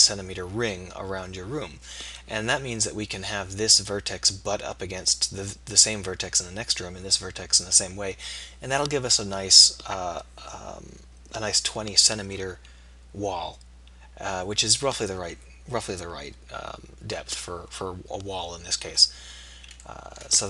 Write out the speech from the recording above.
centimeter ring around your room. And that means that we can have this vertex butt up against the same vertex in the next room and this vertex in the same way, and that'll give us a nice 20 centimeter wall, which is roughly the right depth for a wall in this case. So